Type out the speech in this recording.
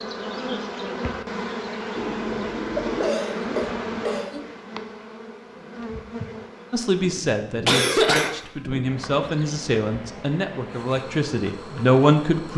It must be said that he had stretched between himself and his assailant a network of electricity. No one could